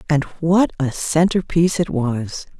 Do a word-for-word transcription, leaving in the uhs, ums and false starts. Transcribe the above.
And what a centerpiece it was!